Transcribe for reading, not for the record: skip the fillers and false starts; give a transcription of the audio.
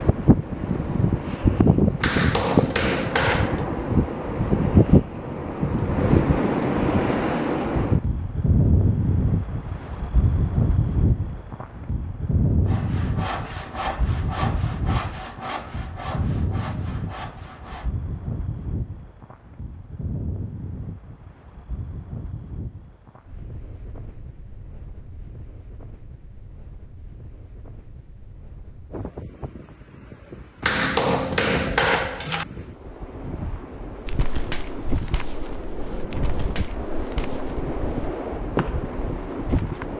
(no speech)